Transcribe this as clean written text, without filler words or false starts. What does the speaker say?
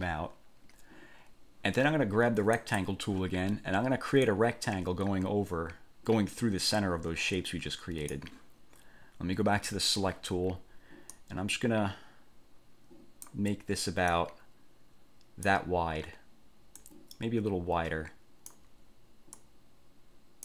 out. And then I'm going to grab the rectangle tool again, and I'm going to create a rectangle going through the center of those shapes we just created. Let me go back to the select tool, and I'm just going to make this about that wide, maybe a little wider.